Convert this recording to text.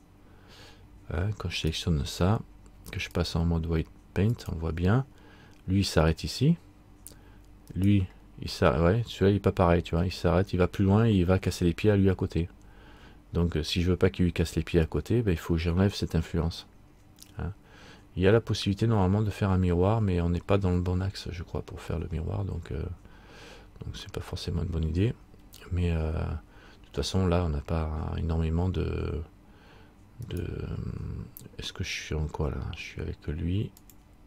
Quand je sélectionne ça, que je passe en mode white paint, on voit bien. Lui il s'arrête ici. Lui, celui-là il n'est pas pareil, tu vois. Il s'arrête, il va plus loin et il va casser les pieds à lui à côté. Donc si je veux pas qu'il lui casse les pieds à côté, ben, il faut que j'enlève cette influence. Il y a la possibilité normalement de faire un miroir, mais on n'est pas dans le bon axe, je crois, pour faire le miroir, donc c'est pas forcément une bonne idée. Mais de toute façon, là, on n'a pas énormément de... Est-ce que je suis en quoi là? Je suis avec lui.